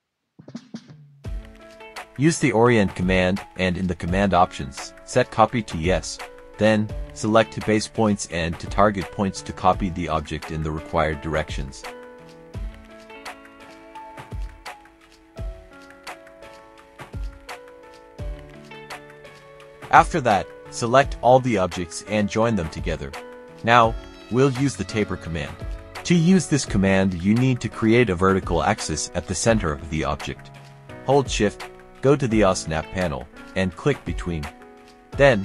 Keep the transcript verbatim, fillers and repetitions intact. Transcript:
Use the orient command and in the command options, set copy to yes. Then, select to base points and to target points to copy the object in the required directions. After that, select all the objects and join them together. Now, we'll use the taper command. To use this command, you need to create a vertical axis at the center of the object. Hold Shift, go to the OSNAP panel, and click between. Then,